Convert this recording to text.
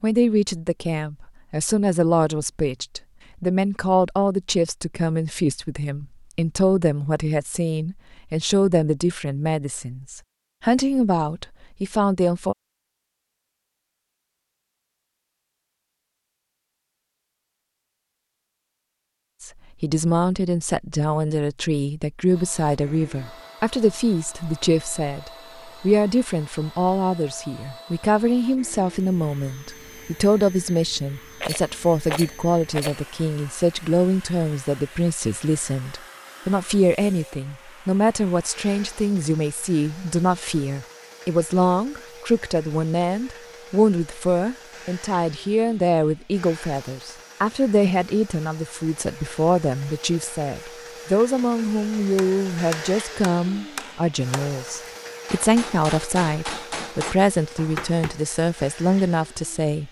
When they reached the camp, as soon as a lodge was pitched, the man called all the chiefs to come and feast with him, and told them what he had seen, and showed them the different medicines. Hunting about, he found the unfortunate He dismounted and sat down under a tree that grew beside a river. After the feast, the chief said, "We are different from all others here." Recovering himself in a moment, he told of his mission and set forth the good qualities of the king in such glowing terms that the princess listened. "Do not fear anything. No matter what strange things you may see, do not fear." It was long, crooked at one end, wound with fur, and tied here and there with eagle feathers. After they had eaten of the food set before them, the chief said, "Those among whom you have just come are generous." It sank out of sight, but presently returned to the surface long enough to say,